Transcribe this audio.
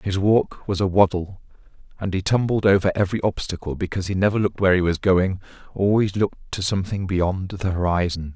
His walk was a waddle, and he tumbled over every obstacle because he never looked where he was going, always looked to something beyond the horizon.